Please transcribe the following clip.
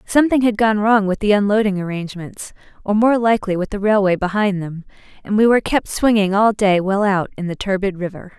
Something had gone wrong with the unloading arrangements, or more likely with the railway behind them, and we were kept swinging all day well out in the turbid river.